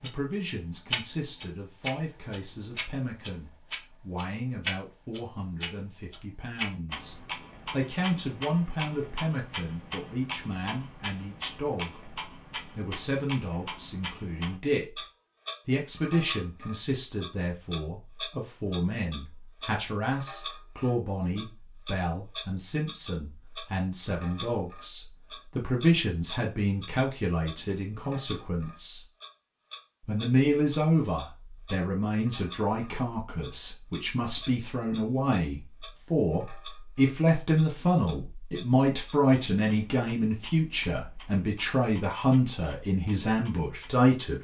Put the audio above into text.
The provisions consisted of 5 cases of pemmican, weighing about 450 pounds. They counted 1 pound of pemmican for each man and each dog. There were 7 dogs, including Dick. The expedition consisted, therefore, of 4 men: Hatteras, Clawbonny, Bell and Simpson, and 7 dogs. The provisions had been calculated in consequence. When the meal is over, there remains a dry carcass which must be thrown away, for, if left in the funnel, it might frighten any game in future and betray the hunter in his ambush, dated